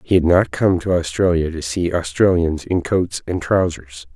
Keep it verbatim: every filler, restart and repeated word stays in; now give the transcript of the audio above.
He had not come to Australia to see Australians in coats and trousers.